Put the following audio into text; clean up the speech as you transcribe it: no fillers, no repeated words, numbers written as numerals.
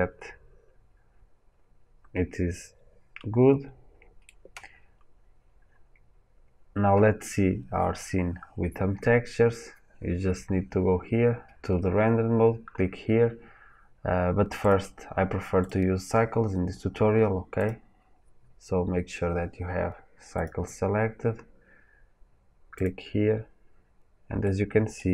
that it is good. Now let's see our scene with some textures. You just need to go here to the render mode, click here, but first I prefer to use cycles in this tutorial, okay? So make sure that you have cycles selected, click here, and as you can see